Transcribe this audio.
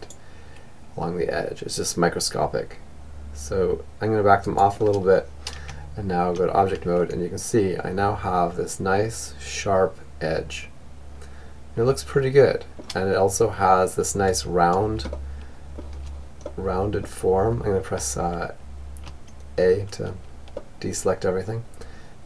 along the edge. It's just microscopic. So I'm going to back them off a little bit, and now go to object mode, and you can see I now have this nice sharp edge. It looks pretty good, and it also has this nice rounded form. I'm going to press A to deselect everything,